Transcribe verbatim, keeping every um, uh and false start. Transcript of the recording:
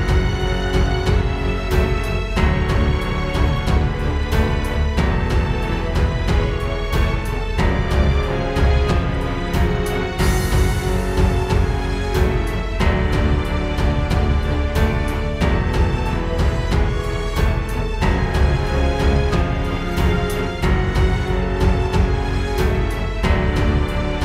(no speech)